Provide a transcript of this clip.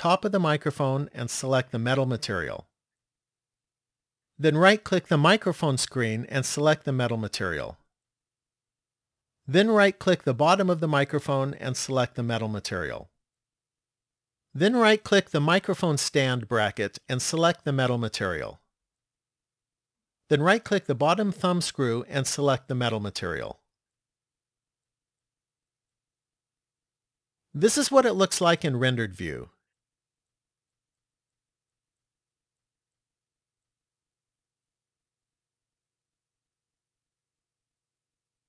top of the microphone and select the metal material. Then right-click the microphone screen and select the metal material. Then right-click the bottom of the microphone and select the metal material. Then right-click the microphone stand bracket and select the metal material. Then right-click the bottom thumb screw and select the metal material. This is what it looks like in rendered view.